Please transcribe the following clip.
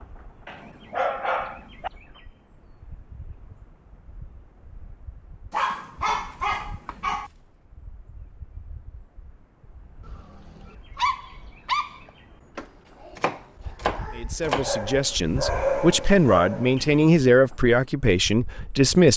Made several suggestions, which Penrod, maintaining his air of preoccupation, dismissed